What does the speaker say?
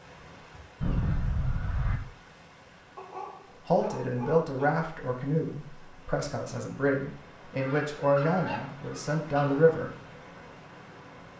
halted and built a raft or canoe prescott says of brig in which oriana was sent down the river